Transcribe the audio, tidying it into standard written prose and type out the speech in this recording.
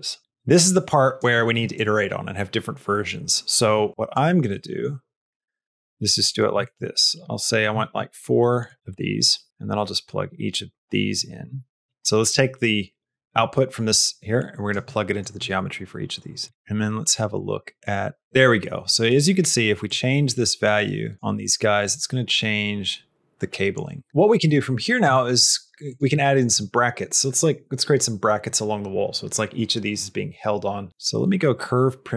This is the part where we need to iterate on and have different versions. So what I'm going to do is just do it like this. I'll say I want like 4 of these, and then I'll just plug each of these in. So let's take the output from this here, and we're going to plug it into the geometry for each of these. And then let's have a look at, there we go. So as you can see, if we change this value on these guys, it's going to change the cabling. What we can do from here now is we can add in some brackets. So let's create some brackets along the wall. So it's like each of these is being held on. So let me go curve print